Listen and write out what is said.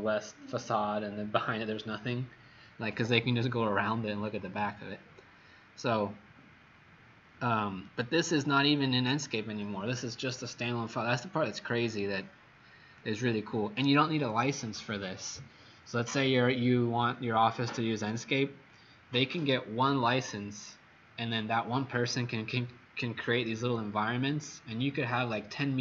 west facade, and then behind it there's nothing, like, because they can just go around it and look at the back of it. So but this is not even in Enscape anymore. This is just a standalone file. That's the part that's crazy, that is really cool. And you don't need a license for this. So let's say you want your office to use Enscape. They can get one license, and then that one person can create these little environments, and you could have like 10